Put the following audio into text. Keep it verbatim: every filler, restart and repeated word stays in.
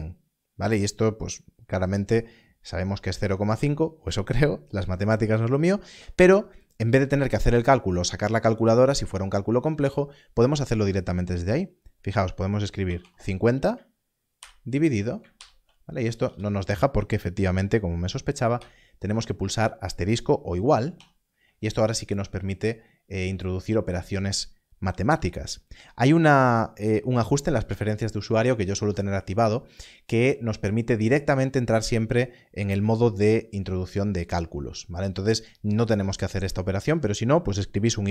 ¿vale? Y esto, pues claramente sabemos que es cero coma cinco, o eso creo, las matemáticas no es lo mío, pero en vez de tener que hacer el cálculo o sacar la calculadora, si fuera un cálculo complejo, podemos hacerlo directamente desde ahí. Fijaos, podemos escribir cincuenta dividido, ¿vale? Y esto no nos deja porque efectivamente, como me sospechaba, tenemos que pulsar asterisco o igual, y esto ahora sí que nos permite eh, introducir operaciones matemáticas. Hay una, eh, un ajuste en las preferencias de usuario que yo suelo tener activado que nos permite directamente entrar siempre en el modo de introducción de cálculos, ¿vale? Entonces no tenemos que hacer esta operación, pero si no, pues escribís un